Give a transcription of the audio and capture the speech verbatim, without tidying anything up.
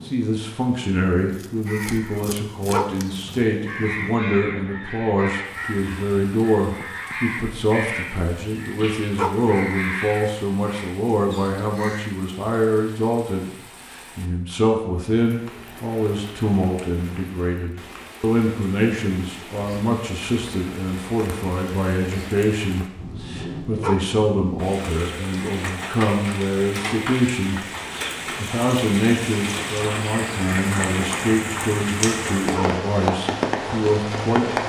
See this functionary, who the people as a collecting state with wonder and applause to his very door. He puts off the pageant with his robe and falls so much the lower by how much he was higher exalted, and himself within all is tumult and degraded. So inclinations are much assisted and fortified by education, but they seldom alter and overcome their institution. A thousand natures of my time have escaped towards virtue or vice through a quite